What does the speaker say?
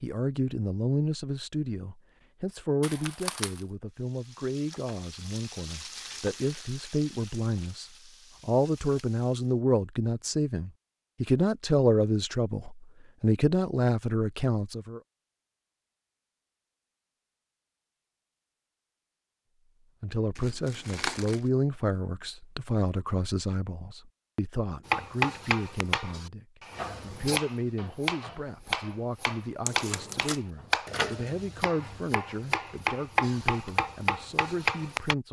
He argued in the loneliness of his studio, henceforward to be decorated with a film of gray gauze in one corner, that if his fate were blindness, all the Torpenhows in the world could not save him. He could not tell her of his trouble, and he could not laugh at her accounts of her until a procession of slow-wheeling fireworks defiled across his eyeballs. He thought a great fear came upon Dick, a fear that made him hold his breath as he walked into the oculist's waiting room, with the heavy carved furniture, the dark green paper, and the sober-hued prints